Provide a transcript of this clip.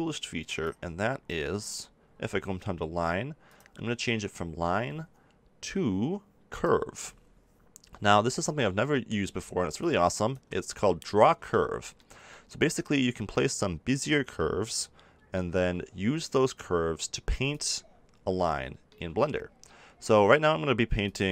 coolest feature, and that is, if I come down to line, I'm going to change it from line to curve. Now, this is something I've never used before, and it's really awesome. It's called Draw Curve. So basically, you can place some Bezier curves and then use those curves to paint a line in Blender. So right now I'm going to be painting